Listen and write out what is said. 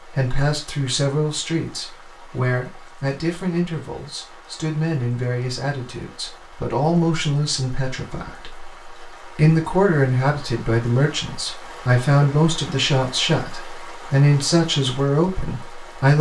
and passed through several streets, where, at different intervals, stood men in various attitudes, but all motionless and petrified. In the quarter inhabited by the merchants, I found most of the shops shut, and in such as were open,